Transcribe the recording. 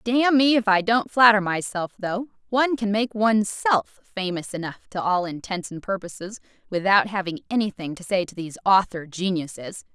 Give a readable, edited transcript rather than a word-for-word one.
Damn me if I don't flatter myself, though. One can make oneself famous enough to all intents and purposes without having anything to say to these author geniuses.